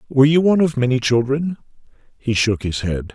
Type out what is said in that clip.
Were you one of many children? He shook his head.